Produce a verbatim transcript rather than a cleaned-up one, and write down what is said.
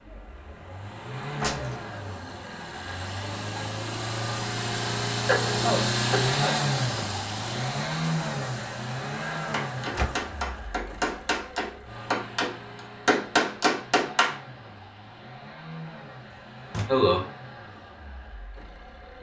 Hello.